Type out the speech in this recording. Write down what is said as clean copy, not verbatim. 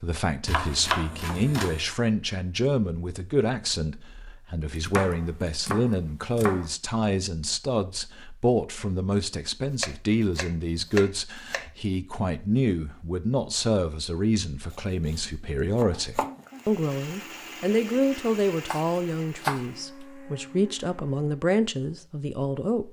The fact of his speaking English, French and German with a good accent, and of his wearing the best linen, clothes, ties and studs, bought from the most expensive dealers in these goods, he quite knew would not serve as a reason for claiming superiority. Growing, and they grew till they were tall young trees, which reached up among the branches of the old oak.